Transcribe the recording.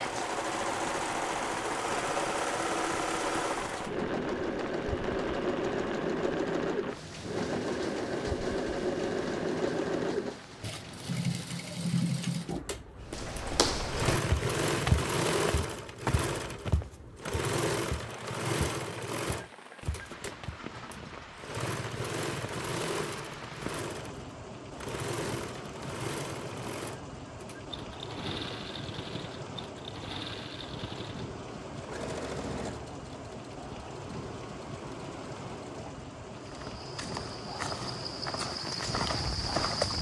(no speech)